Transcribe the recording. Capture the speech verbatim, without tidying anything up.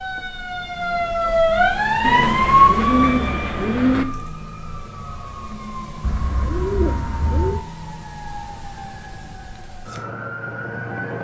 (no speech)